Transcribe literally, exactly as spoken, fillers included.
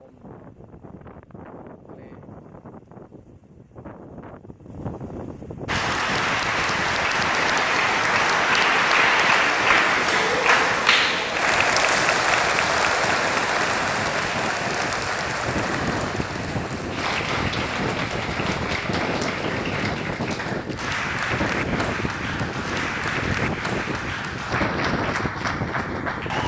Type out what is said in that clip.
om le